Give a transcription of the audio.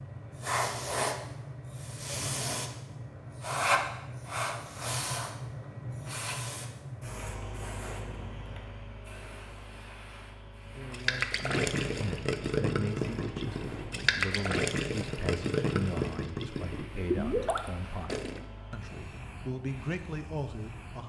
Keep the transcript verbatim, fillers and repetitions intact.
will be greatly altered